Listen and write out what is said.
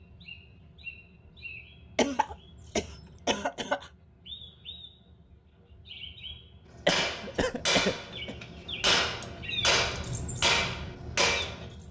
(no speech)